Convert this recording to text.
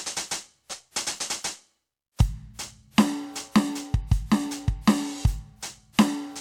(no speech)